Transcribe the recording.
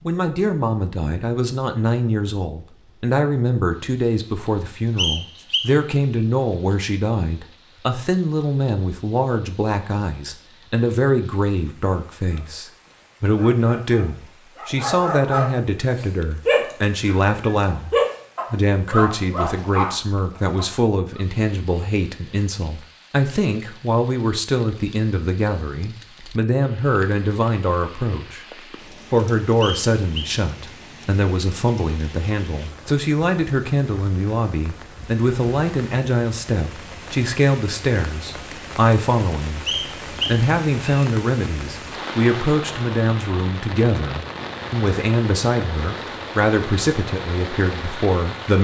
When my dear mamma died I was not 9 years old; and I remember, 2 days before the funeral, there came to Knowl, where she died, a thin little man with large black eyes, and a very grave dark face. But it would not do. She saw that I had detected her, and she laughed aloud. Madame courtesied with a great smirk that was full of intangible hate and insult. I think, while we were still at the end of the gallery, Madame heard and divined our approach, for her door suddenly shut, and there was a fumbling at the handle. So she lighted her candle in the lobby, and with a light and agile step she scaled the stairs, I following; and having found the remedies, we approached Madame's room together, with Anne beside her, rather precipitately appeared before the